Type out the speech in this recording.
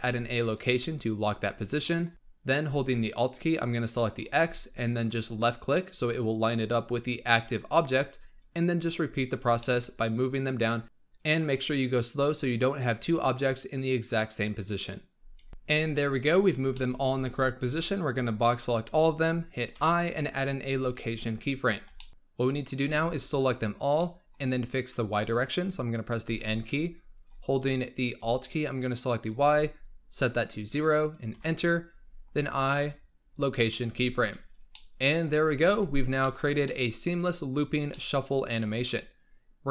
at an A location to lock that position. Then holding the Alt key, I'm going to select the X and then just left click so it will line it up with the active object, and then just repeat the process by moving them down, and make sure you go slow so you don't have two objects in the exact same position. And there we go, we've moved them all in the correct position. We're going to box select all of them, hit I, and add an A location keyframe. What we need to do now is select them all and then fix the Y direction. So I'm going to press the N key. Holding the Alt key, I'm going to select the Y, set that to 0 and enter, then I, location keyframe. And there we go, we've now created a seamless looping shuffle animation.